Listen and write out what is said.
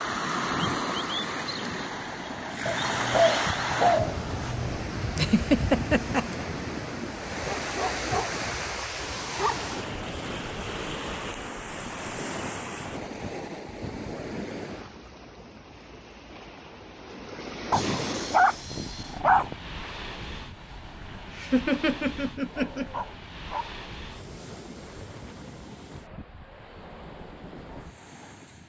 (no speech)